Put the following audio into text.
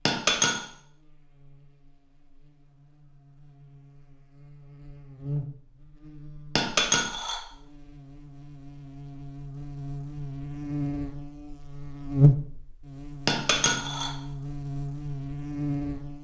(no speech)